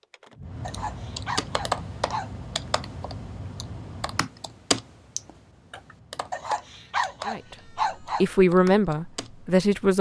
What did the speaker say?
If we remember that it was